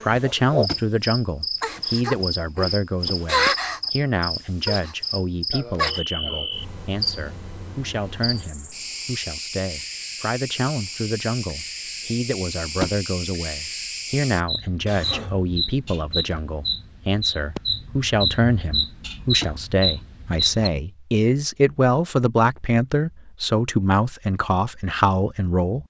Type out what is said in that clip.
Try the challenge through the jungle. He that was our brother goes away. Hear now and judge, O ye people of the jungle. Answer, who shall turn him? Who shall stay? Try the challenge through the jungle. He that was our brother goes away. Hear now and judge, O ye people of the jungle. Answer, who shall turn him? Who shall stay? I say, is it well for the Black Panther so to mouth and cough and howl and roll?